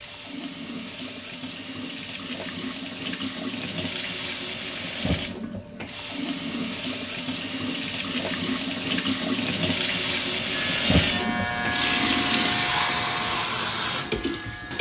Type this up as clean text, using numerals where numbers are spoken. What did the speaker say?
(no speech)